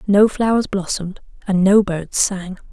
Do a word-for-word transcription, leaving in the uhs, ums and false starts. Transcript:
No flowers blossomed, and no birds sang.